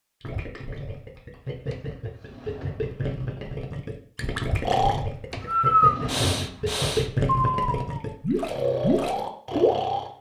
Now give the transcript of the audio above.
(no speech)